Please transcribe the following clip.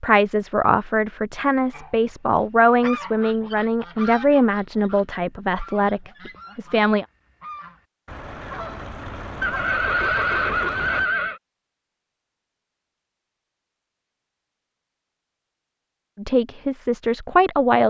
Prizes were offered for tennis, baseball, rowing, swimming, running, and every imaginable type of athletic. His family would take his sisters quite a while